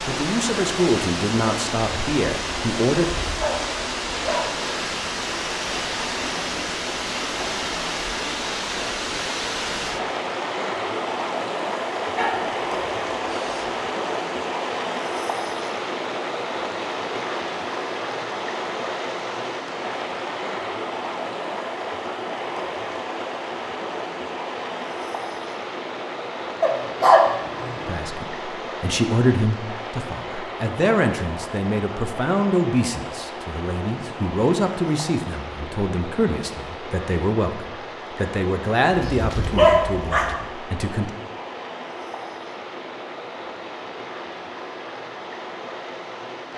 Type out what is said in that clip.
But the use of his cruelty did not stop here. He ordered... and she ordered him to follow. At their entrance, they made a profound obeisance to the ladies, who rose up to receive them and told them courteously that they were welcome, that they were glad of the opportunity to oblige, and to continue.